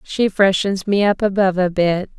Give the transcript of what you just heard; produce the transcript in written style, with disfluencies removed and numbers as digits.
She freshens me up above a bit.